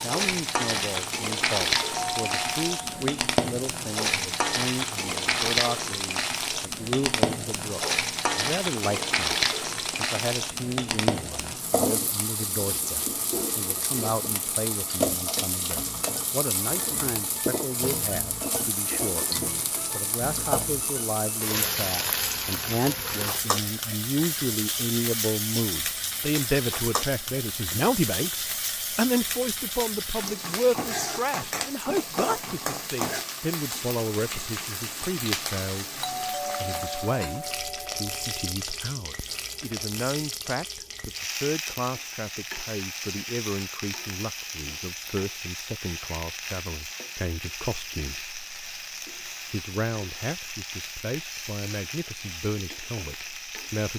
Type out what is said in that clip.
Down in snowballs and falls for the two sweet little things that swing on the burdock leaves that blew over the brook. I rather liked them, since I had a teeny green one that lived under the doorstep and would come out and play with me on summer days. What a nice time Speckle would have, to be sure, for the grasshoppers were lively and fat, and Ant was in an unusually amiable mood. They endeavoured to attract Gladys's mountebanks, and then foist upon the public worthless trash, and hope that to succeed. Then would follow a repetition of his previous fails, and in this way, he would continue for hours. It is a known fact that the third-class traffic pays for the ever-increasing luxuries of first- and second-class travelling. Change of costume. His round hat was displaced by a magnificent burnished helmet, mounted